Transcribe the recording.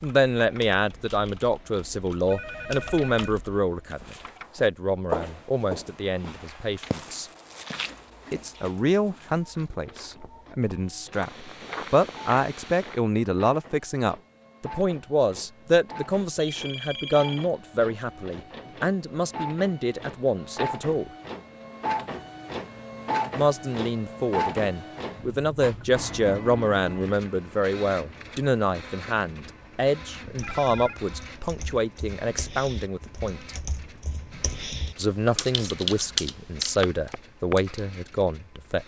Then let me add that I'm a Doctor of Civil Law and a full member of the Royal Academy, said Romoran, almost at the end of his patience. It's a real handsome place, admitted Strap, but I expect it'll need a lot of fixing up. The point was that the conversation had begun not very happily, and must be mended at once, if at all. Marsden leaned forward again. With another gesture Romoran remembered very well, dinner knife in hand, edge and palm upwards, punctuating and expounding with the point. It was of nothing but the whiskey and soda the waiter had gone to fetch.